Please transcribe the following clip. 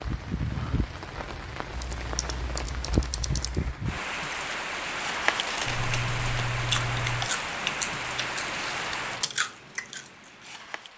(no speech)